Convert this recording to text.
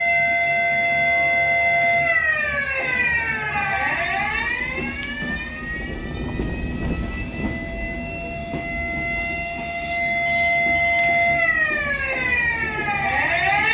(no speech)